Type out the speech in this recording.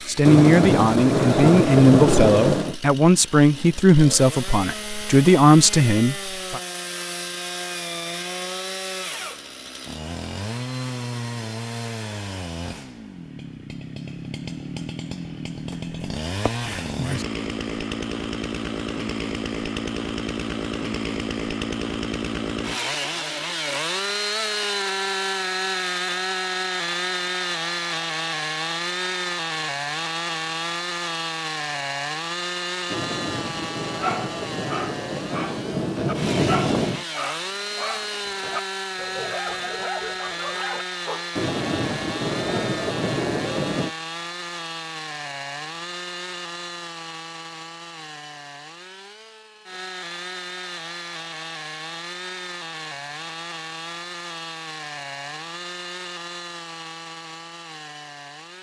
standing near the awning and being a nimble fellow, at one spring he threw himself upon it, drew the arms to him,